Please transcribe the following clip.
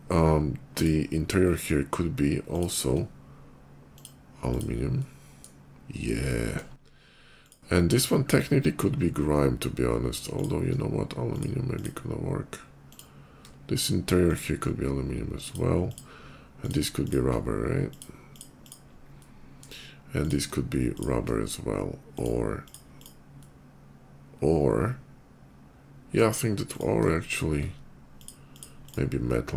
The interior here could be also aluminum. Yeah. And this one technically could be grime, to be honest. Although, you know what, aluminum maybe gonna work. This interior here could be aluminum as well. And this could be rubber, right? And this could be rubber as well. Or yeah, I think that, or actually maybe metal.